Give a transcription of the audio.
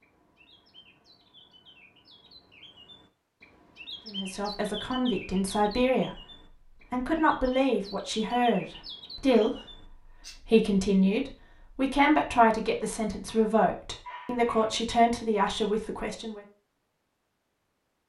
Herself as a convict in Siberia, and could not believe what she heard. Still, he continued, we can but try to get the sentence revoked. In the court, she turned to the usher with the question,